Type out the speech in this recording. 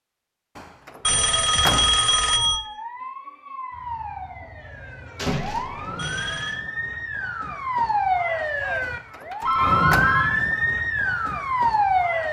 (no speech)